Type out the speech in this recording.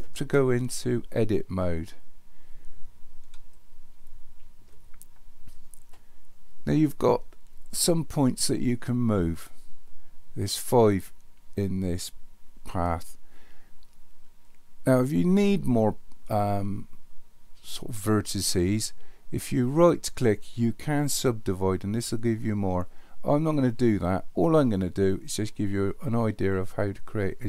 to go into edit mode. Now you've got some points that you can move. There's 5 in this path. Now if you need more sort of vertices, if you right click you can subdivide and this will give you more. I'm not going to do that. All I'm going to do is just give you an idea of how to create a